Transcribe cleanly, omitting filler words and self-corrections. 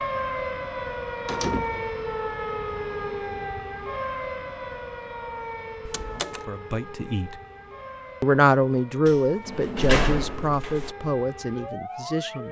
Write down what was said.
For a bite to eat. They were not only druids, but judges, prophets, poets, and even physicians.